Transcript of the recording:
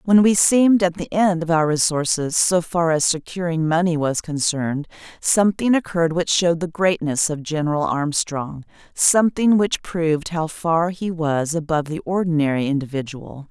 When we seemed at the end of our resources so far as securing money was concerned, something occurred which showed the greatness of General Armstrong, something which proved how far he was above the ordinary individual.